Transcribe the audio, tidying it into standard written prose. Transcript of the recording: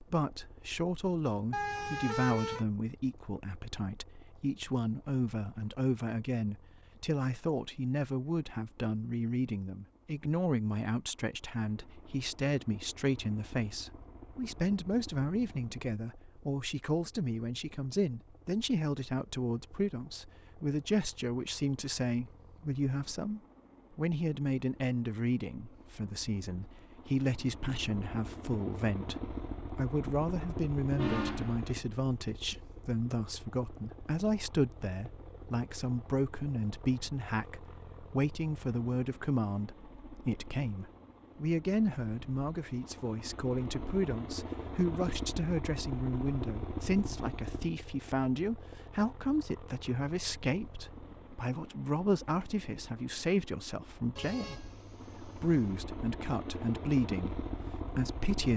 But, short or long, he devoured them with equal appetite, each one over and over again, till I thought he never would have done rereading them. Ignoring my outstretched hand, he stared me straight in the face. "We spend most of our evening together, or she calls to me when she comes in." Then she held it out towards Prudence, with a gesture which seemed to say, "Will you have some?" When he had made an end of reading, for the season, he let his passion have full vent. I would rather have been remembered to my disadvantage than thus forgotten. As I stood there, like some broken and beaten hack, waiting for the word of command, it came. We again heard Marguerite's voice calling to Prudence, who rushed to her dressing-room window. "Since, like a thief, he found you, how comes it that you have escaped? By what robber's artifice have you saved yourself from jail?" Bruised and cut and bleeding, as piteous